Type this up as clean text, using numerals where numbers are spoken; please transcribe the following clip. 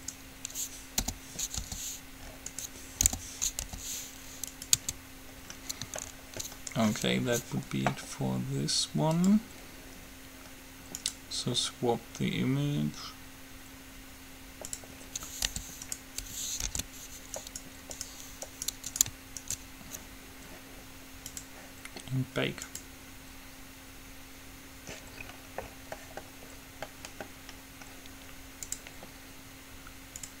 Okay, that would be it for this one. So swap the image. And bake.